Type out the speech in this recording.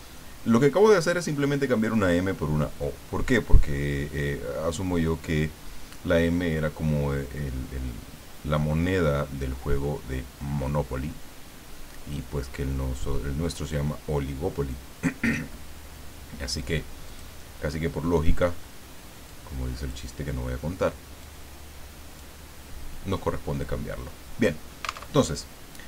Lo que acabo de hacer es simplemente cambiar una M por una O. ¿Por qué? Porque asumo yo que la M era como la moneda del juego de Monopoly, y pues que el nuestro se llama Oligopoly. Así que casi que por lógica, como dice el chiste que no voy a contar, nos corresponde cambiarlo. Bien, entonces